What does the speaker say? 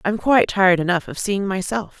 I'm quite tired enough of seeing myself.